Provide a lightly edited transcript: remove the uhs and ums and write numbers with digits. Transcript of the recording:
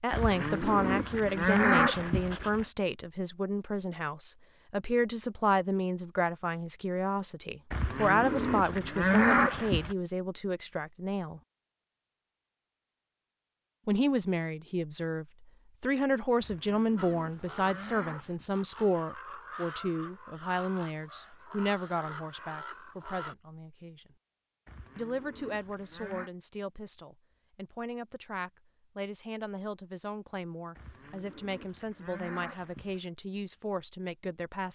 At length, upon accurate examination, the infirm state of his wooden prison house appeared to supply the means of gratifying his curiosity, for out of a spot which was somewhat decayed he was able to extract a nail. When he was married, he observed, 300 horse of gentlemen born, besides servants and some score or two of Highland lairds, who never got on horseback, were present on the occasion. He delivered to Edward a sword and steel pistol, and pointing up the track, laid his hand on the hilt of his own claymore, as if to make him sensible they might have occasion to use force to make good their passage.